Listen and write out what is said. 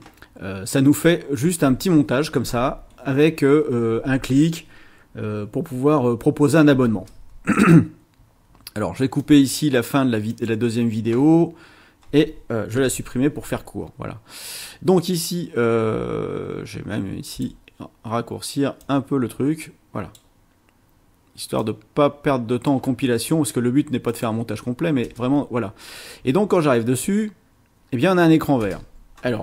ça nous fait juste un petit montage comme ça, avec un clic pour pouvoir proposer un abonnement. Alors je vais couper ici la fin de la deuxième vidéo et je vais la supprimer pour faire court. Voilà. Donc ici, je vais même ici raccourcir un peu le truc. Voilà. Histoire de pas perdre de temps en compilation, parce que le but n'est pas de faire un montage complet, mais vraiment, voilà. Et donc quand j'arrive dessus, eh bien on a un écran vert. Alors,